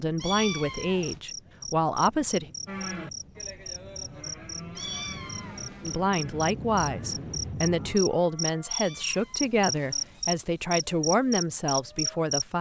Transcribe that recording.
and blind with age, while opposite blind likewise, and the 2 old men's heads shook together as they tried to warm themselves before the fire.